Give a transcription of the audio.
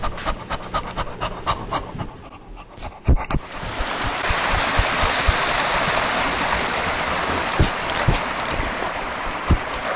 (no speech)